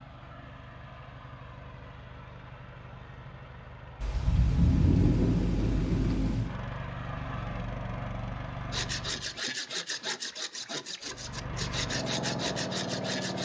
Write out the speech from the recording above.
(no speech)